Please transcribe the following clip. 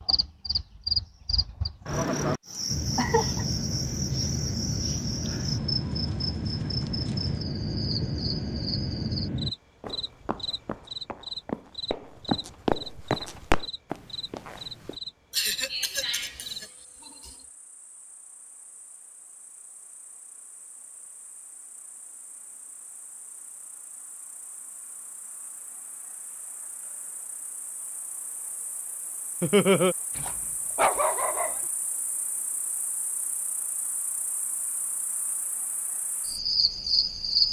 (no speech)